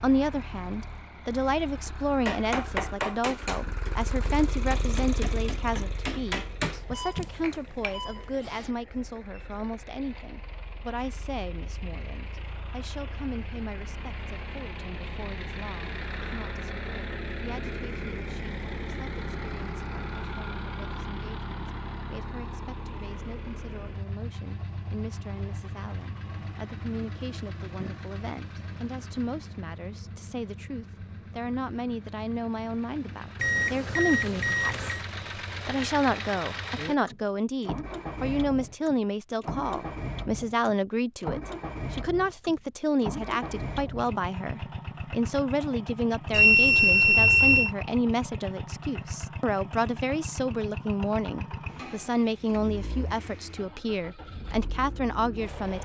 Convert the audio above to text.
On the other hand, the delight of exploring an edifice like Udolpho, as her fancy represented Blaise Castle to be, was such a counterpoise of good as might console her for almost anything. "But I say, Miss Moreland, I shall come and pay my respects at Fullerton before it is long," could not disappoint. The agitation which she had herself experienced on postponing her brother's engagements made her expect to raise no considerable emotion in Mr. and Mrs. Allen at the communication of the wonderful event. "And as to most matters, to say the truth, there are not many that I know my own mind about. They are coming for me, perhaps. But I shall not go. I cannot go, indeed, for you know Miss Tilney may still call." Mrs. Allen agreed to it. She could not think the Tilneys had acted quite well by her, in so readily giving up their engagement without sending her any message of excuse. The morrow brought a very sober-looking morning, the sun making only a few efforts to appear, and Catherine augured from it